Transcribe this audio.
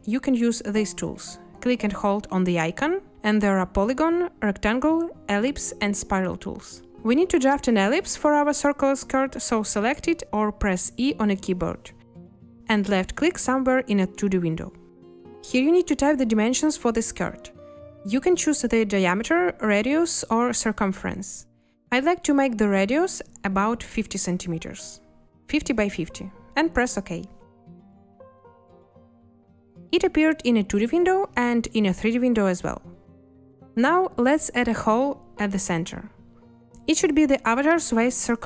you can use these tools. Click and hold on the icon, and there are polygon, rectangle, ellipse and spiral tools. We need to draft an ellipse for our circular skirt, so select it or press E on a keyboard. And left-click somewhere in a 2D window. Here you need to type the dimensions for the skirt. You can choose the diameter, radius or circumference. I'd like to make the radius about 50 centimeters. 50 by 50, and press OK. It appeared in a 2D window and in a 3D window as well. Now let's add a hole at the center. It should be the avatar's waist circumference.